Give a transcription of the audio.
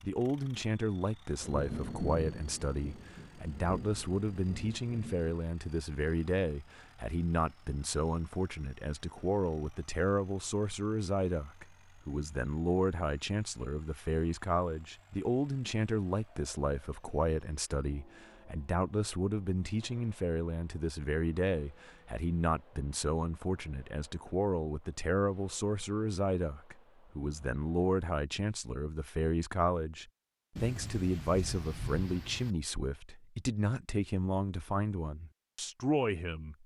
The old enchanter liked this life of quiet and study, and doubtless would have been teaching in Fairyland to this very day, had he not been so unfortunate as to quarrel with the terrible sorcerer Zidoc, who was then Lord High Chancellor of the Fairies' College. The old enchanter liked this life of quiet and study, and doubtless would have been teaching in Fairyland to this very day, had he not been so unfortunate as to quarrel with the terrible sorcerer Zidoc, who was then Lord High Chancellor of the Fairies' College. Thanks to the advice of a friendly chimney swift, it did not take him long to find one. "Destroy him,"